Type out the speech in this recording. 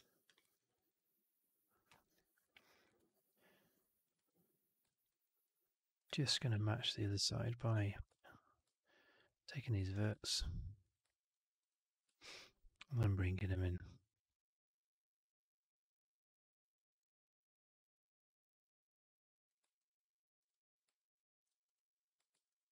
Just going to match the other side by taking these verts and then bringing them in.